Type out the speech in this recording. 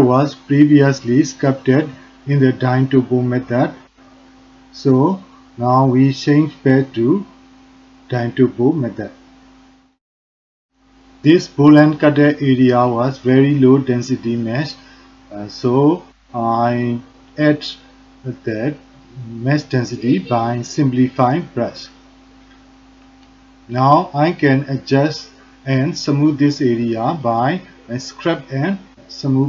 was previously sculpted in the dyne to bone method. So now we change back to dyne to bone method. This bone and cutter area was very low density mesh, so I add that mesh density by simplifying brush. Now I can adjust and smooth this area by scrub and smooth